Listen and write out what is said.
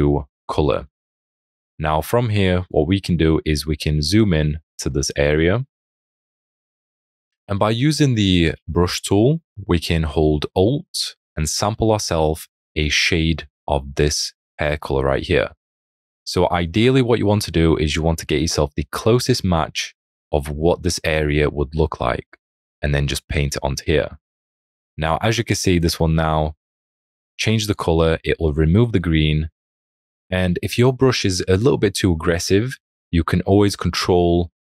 color. Now from here, what we can do is we can zoom in to this area. And by using the brush tool, we can hold Alt and sample ourselves a shade of this hair color right here. So ideally what you want to do is you want to get yourself the closest match of what this area would look like, and then just paint it onto here. Now, as you can see, this will now change the color. It will remove the green. And if your brush is a little bit too aggressive, you can always control